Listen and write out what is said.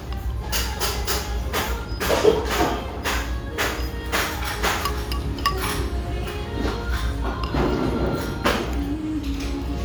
(no speech)